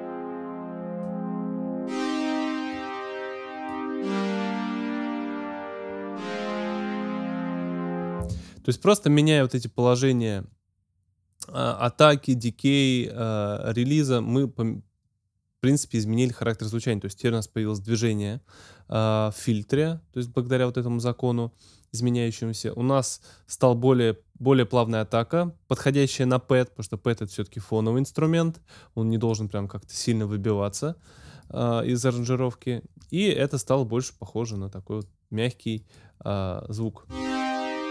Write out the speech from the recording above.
То есть просто меняя вот эти положения атаки, дикей, релиза, мы, в принципе, изменили характер звучания. То есть теперь у нас появилось движение в фильтре, то есть благодаря вот этому закону изменяющемуся. У нас стала более плавная атака, подходящая на пэд, потому что пэд — это все-таки фоновый инструмент, он не должен прям как-то сильно выбиваться из аранжировки. И это стало больше похоже на такой вот мягкий звук.